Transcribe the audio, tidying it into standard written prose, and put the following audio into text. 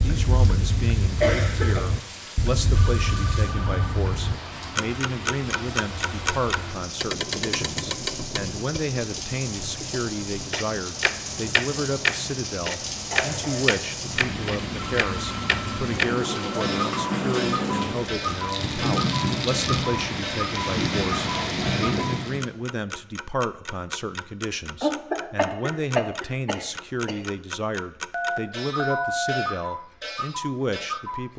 Each Roman, being in great fear lest the place should be taken by force, made an agreement with them to depart upon certain conditions. And when they had obtained the security they desired, they delivered up the citadel, into which the people of Machaerus put a garrison for their own security, and held it in their own power, lest the place should be taken by force, made an agreement with them to depart upon certain conditions. And when they had obtained the security they desired, they delivered up the citadel, into which the people